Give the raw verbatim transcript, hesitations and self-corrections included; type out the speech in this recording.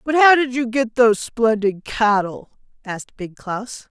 "But how did you get those splendid cattle?" asked Big Klaus.